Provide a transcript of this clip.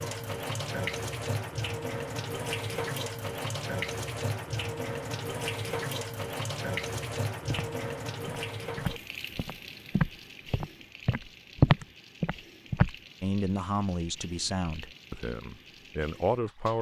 In the homilies to be sound. Then, in order of power